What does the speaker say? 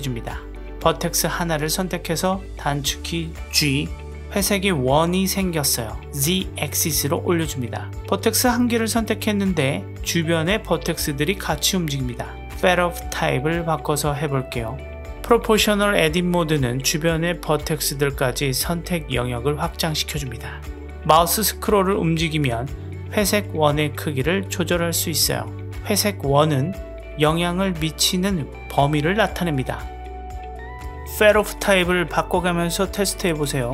줍니다. 버텍스 하나를 선택해서 단축키 G, 회색의 원이 생겼어요. Z-axis로 올려줍니다. 버텍스 한 개를 선택했는데 주변의 버텍스들이 같이 움직입니다. Fade of 타입을 바꿔서 해볼게요. Proportional Edit 모드는 주변의 버텍스들까지 선택 영역을 확장시켜줍니다. 마우스 스크롤을 움직이면 회색 원의 크기를 조절할 수 있어요. 회색 원은 영향을 미치는 범위를 나타냅니다. Fade of 타입을 바꿔가면서 테스트해보세요.